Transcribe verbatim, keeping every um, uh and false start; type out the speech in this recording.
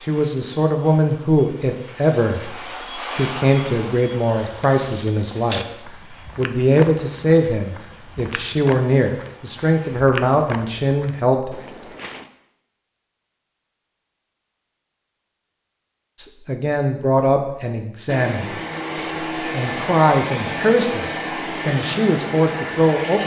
She was the sort of woman who, if ever he came to a great moral crisis in his life, would be able to save him if she were near. The strength of her mouth and chin helped again brought up and examined, and cries and curses, and she was forced to throw open